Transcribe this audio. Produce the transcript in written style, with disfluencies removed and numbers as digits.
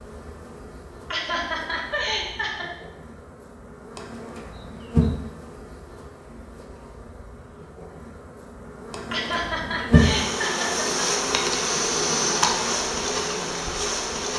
(no speech)